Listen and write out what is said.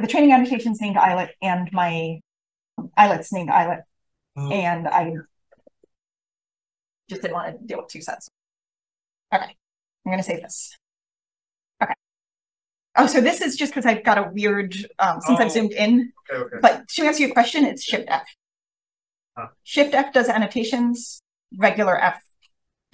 the training annotation's named Eyelet, and my Eyelet's named Eyelet. And I just didn't want to deal with 2 sets. Okay, I'm going to save this. Okay. Oh, so this is just because I've got a weird, since I've zoomed in. Okay. But to answer your question, it's Shift F. Shift F does annotations, regular F